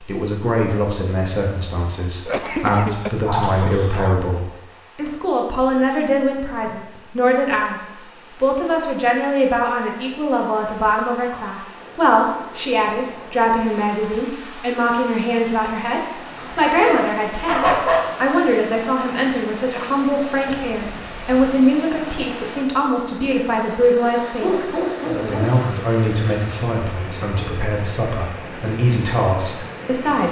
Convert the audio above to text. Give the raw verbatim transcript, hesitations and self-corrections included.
it was a grave loss in their circumstances, and, for the time, irreparable. In school Paula never did win prizes, nor did I. Both of us were generally about on an equal level at the bottom of our class. Well," she added, dropping her magazine, and mocking her hands about her head, "my grandmother had ten." I wondered as I saw him enter with such a humble, frank air, and with a new look of peace that seemed almost to beautify the brutalized face. We now had only to make the fireplace and to prepare the supper, an easy task. Besides,